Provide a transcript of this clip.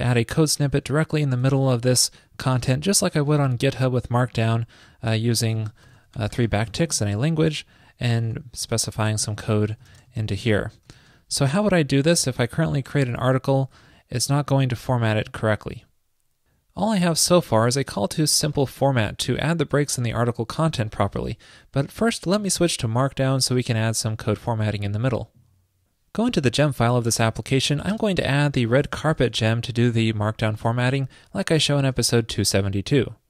add a code snippet directly in the middle of this content, just like I would on GitHub with Markdown, using 3 backticks and a language and specifying some code into here. So how would I do this if I currently create an article? It's not going to format it correctly. All I have so far is a call to simple format to add the breaks in the article content properly, but first let me switch to Markdown so we can add some code formatting in the middle. Going to the gem file of this application, I'm going to add the red carpet gem to do the Markdown formatting like I show in episode 272.